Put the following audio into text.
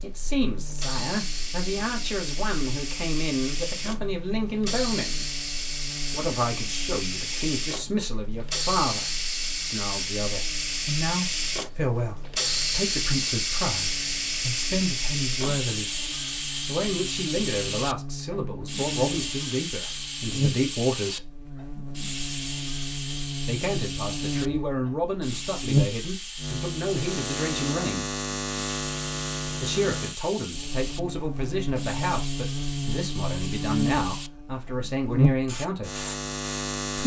It seems, sire, that the archer is one who came in with the company of Lincoln bowmen. What if I could show you the king's dismissal of your father? Snarled the other. And now, farewell. Take the prince with pride, and spend the pennies worthily. The way in which she lingered over the last syllables brought Robin still deeper into the deep waters. They cantered past the tree wherein Robin and Stuteley lay hidden, and took no heed of the drenching rain. The sheriff had told him to take forcible possession of the house, but this might only be done now, after a sanguinary encounter.